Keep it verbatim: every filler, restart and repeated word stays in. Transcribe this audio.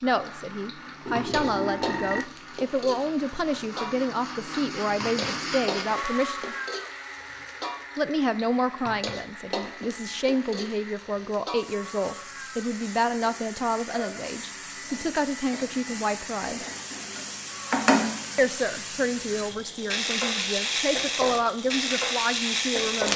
"No," said he, "I shall not let you go, if it were only to punish you for getting off the seat where I bade you stay, without permission." "Let me have no more crying, then," said he. "This is shameful behavior for a girl eight years old. It would be bad enough in a child of Enna's age." He took out his handkerchief and wiped her eyes. "Here, sir," turning to the overseer and pointing to Jim, "take the fellow out and give him such a flogging as he will remember.